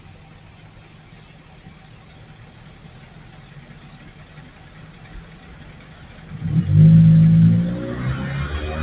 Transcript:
(no speech)